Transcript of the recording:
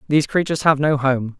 These creatures have no home.